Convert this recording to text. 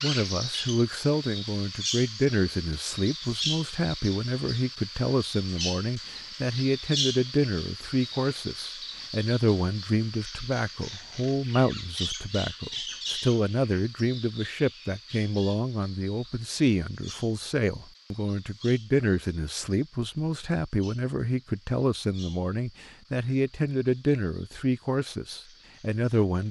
One of us, who excelled in going to great dinners in his sleep, was most happy whenever he could tell us in the morning that he attended a dinner of 3 courses. Another one dreamed of tobacco, whole mountains of tobacco. Still another dreamed of a ship that came along on the open sea under full sail. Going to great dinners in his sleep was most happy whenever he could tell us in the morning that he attended a dinner of 3 courses. Another one